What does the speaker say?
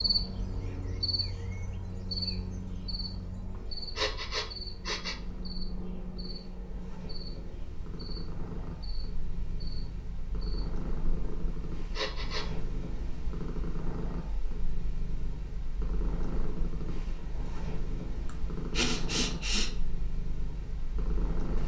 (no speech)